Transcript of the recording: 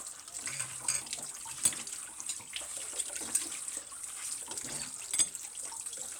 (no speech)